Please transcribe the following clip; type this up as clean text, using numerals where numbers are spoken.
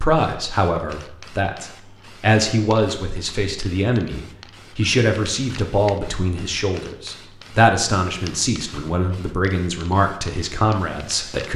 Prize, however, that, as he was with his face to the enemy, he should have received a ball between his shoulders. That astonishment ceased when one of the brigands remarked to his comrades that